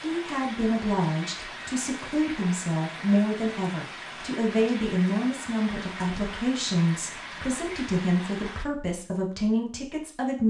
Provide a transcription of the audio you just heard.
He had been obliged to seclude himself more than ever, to evade the enormous number of applications presented to him for the purpose of obtaining tickets of admission